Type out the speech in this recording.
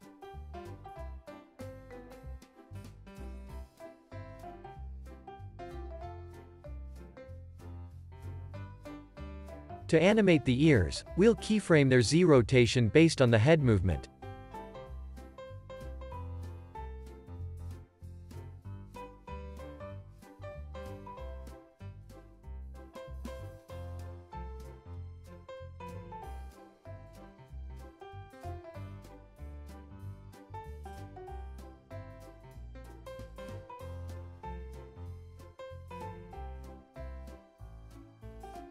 To animate the ears, we'll keyframe their Z rotation based on the head movement.